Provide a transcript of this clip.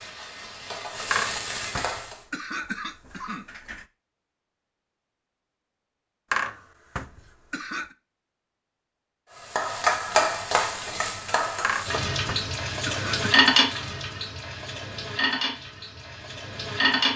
(no speech)